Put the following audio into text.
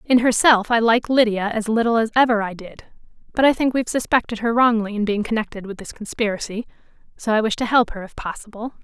In herself, I like Lydia as little as ever I did, but I think we've suspected her wrongly in being connected with this conspiracy, so I wish to help her if possible.